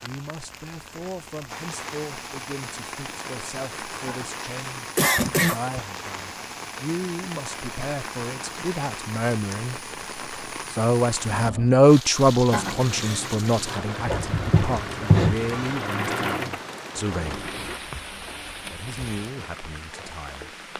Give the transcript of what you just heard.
You must therefore from henceforth begin to fit yourself for this change. I have done. You must prepare for it without murmuring, so as to have no trouble of conscience for not having acted the part you really wanted to do. Zubei, what is new happening to time?